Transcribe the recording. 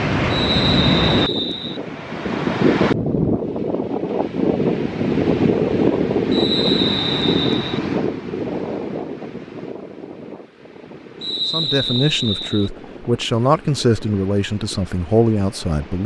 Some definition of truth which shall not consist in relation to something wholly outside belief.